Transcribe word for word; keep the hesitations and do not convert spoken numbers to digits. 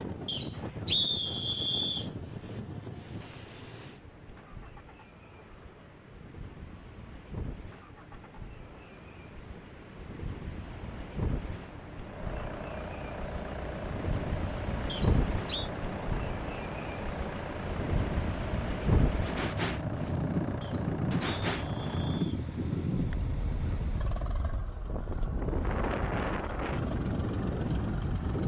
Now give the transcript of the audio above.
(no speech)